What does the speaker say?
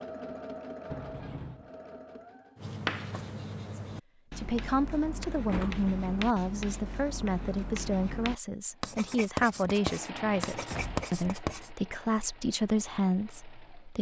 To pay compliments to the woman whom a man loves is the first method of bestowing caresses, and he is half audacious who tries it. They clasped each other's hands.